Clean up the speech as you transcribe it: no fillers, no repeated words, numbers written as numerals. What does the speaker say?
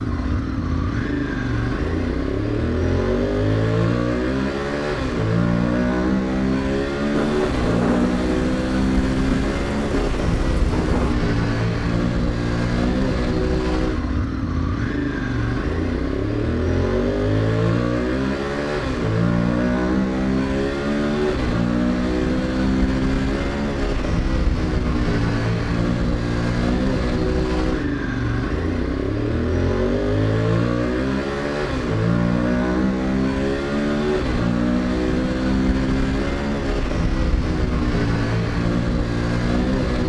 (no speech)